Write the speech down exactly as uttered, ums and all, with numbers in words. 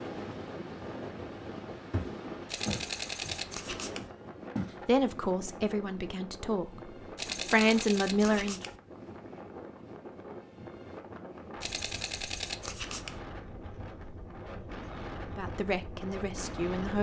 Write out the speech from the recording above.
Then, of course, everyone began to talk. Franz and Ludmilla and... about the wreck and the rescue and the